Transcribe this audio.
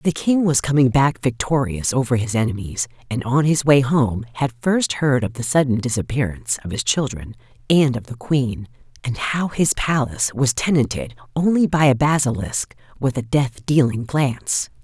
The king was coming back victorious over his enemies, and on his way home had first heard of the sudden disappearance of his children and of the queen, and how his palace was tenanted only by a basilisk with a death-dealing glance.